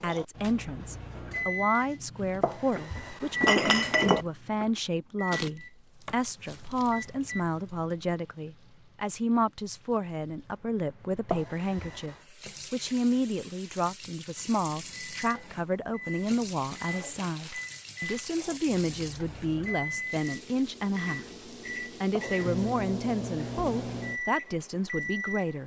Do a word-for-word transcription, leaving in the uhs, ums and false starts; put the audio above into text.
At its entrance, a wide square portal which opened into a fan-shaped lobby. Estra paused and smiled apologetically as he mopped his forehead and upper lip with a paper handkerchief, which he immediately dropped into a small, trap-covered opening in the wall at his side. The distance of the images would be less than an inch and a half, and if they were more intense and full, that distance would be greater.